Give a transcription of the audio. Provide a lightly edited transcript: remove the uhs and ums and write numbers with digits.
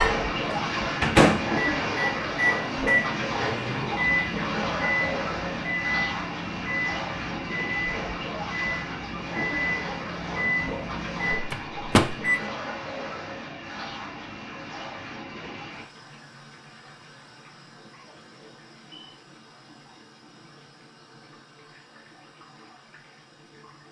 (no speech)